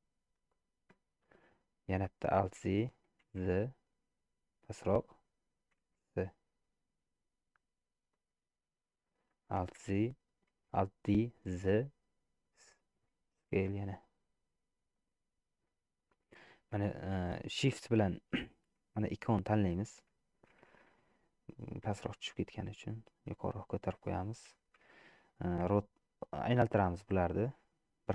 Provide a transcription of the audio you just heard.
yana bitta alt z, pastroq z, alt z, alt d, z, scale yana. Mana shift bilan mana ikon tanlaymiz. Pastroq tushib ketgani uchun yuqoriroq ko'tarib qo'yamiz. Aylantiramiz bularni.